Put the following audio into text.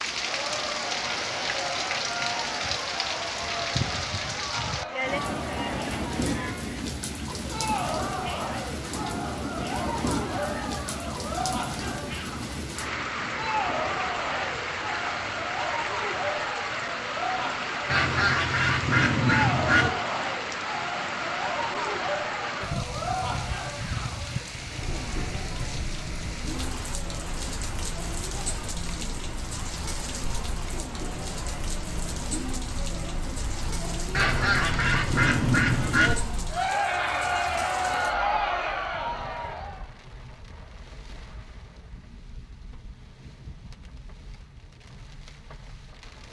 (no speech)